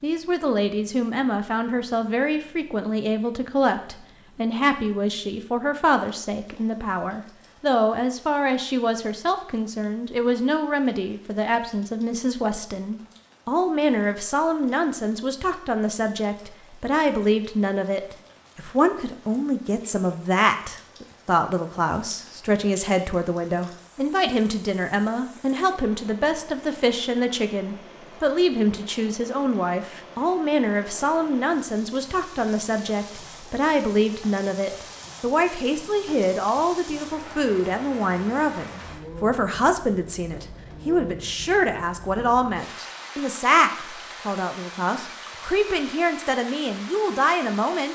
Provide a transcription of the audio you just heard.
These were the ladies whom Emma found herself very frequently able to collect, and happy was she, for her father's sake, in the power; though, as far as she was herself concerned, it was no remedy for the absence of Mrs. Weston. All manner of solemn nonsense was talked on the subject, but I believed none of it. "If one could only get some of that!" thought Little Klaus, stretching his head toward the window. "Invite him to dinner, Emma, and help him to the best of the fish and the chicken, but leave him to choose his own wife." All manner of solemn nonsense was talked on the subject, but I believed none of it. The wife hastily hid all the beautiful food and the wine in her oven, for if her husband had seen it, he would have been sure to ask what it all meant. "In the sack!" called out Little Klaus. "Creep in here instead of me, and you will die in a moment."